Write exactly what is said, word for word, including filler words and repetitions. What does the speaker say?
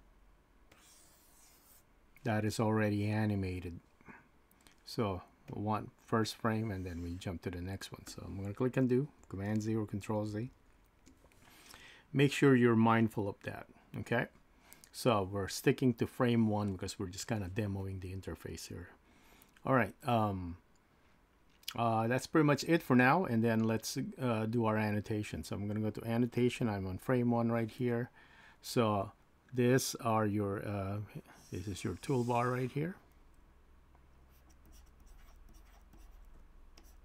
that is already animated. So one first frame and then we jump to the next one. So I'm going to click undo, Command Z or Control Z. Make sure you're mindful of that. Okay, so we're sticking to frame one because we're just kind of demoing the interface here. All right, um, uh, that's pretty much it for now, and then let's uh, do our annotation. So I'm going to go to annotation. I'm on frame one right here. So this are your uh, this is your toolbar right here.